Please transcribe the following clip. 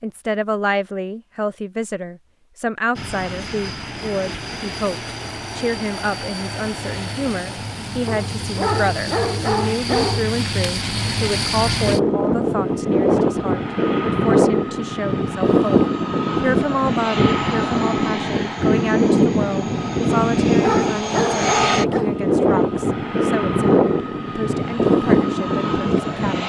instead of a lively, healthy visitor, some outsider who would, he hoped, cheer him up in his uncertain humor. He had to see his brother, who knew him through and through, who would call forth all the thoughts nearest his heart, would force him to show himself fully, pure from all body, pure from all passion, going out into the world, solitary and unanswered, breaking against rocks, so it sounded, opposed to any partnership in purchase of cattle.